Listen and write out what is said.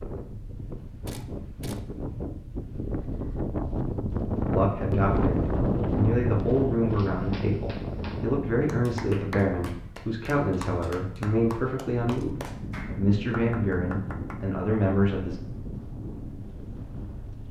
Gluck had doctored nearly the whole room around the table. He looked very earnestly at the Baron, whose countenance, however, remained perfectly unmoved. Mr. Van Buren and other members of his